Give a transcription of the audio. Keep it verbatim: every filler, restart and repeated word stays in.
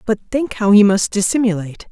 But think how he must dissimulate.